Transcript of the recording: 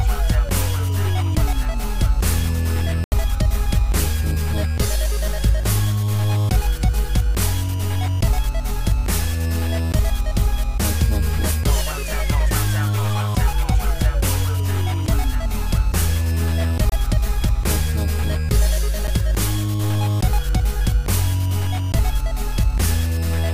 (no speech)